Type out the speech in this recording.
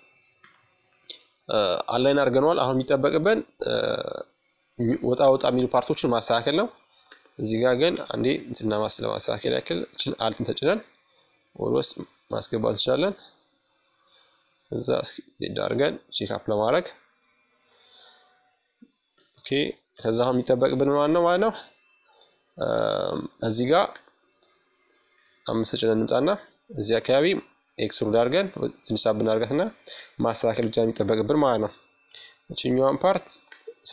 አላይን አድርገናል አሁን የሚጠበቅብን ወጣ የሚሉ ፓርቶችን ማስተካከል ነው እዚህ ጋር ግን አንዴ እንትና ማስተካከል ያክል አልትን ተጭነን ወርስ ማስገባት እንችላለን እዛ ዜድ አድርገን ቼክ አፕ ለማድረግ ኦኬ ከዛ አሁን የሚጠበቅብን ማለት ነው እዚህ ጋር 5 ጭነን እንጣና እዚህ አካባቢ ኤክስትሩድ አድርገን ትንሽ ሳብ እናርጋትና ማስተካከል ብቻ የሚጠበቅብን ማለት ነው እቺኛዋን ፓርት